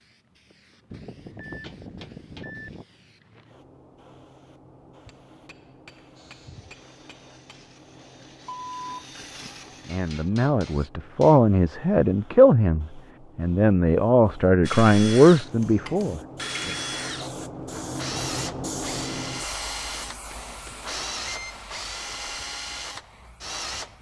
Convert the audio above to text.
And the mallet was to fall on his head and kill him. And then they all started crying worse than before.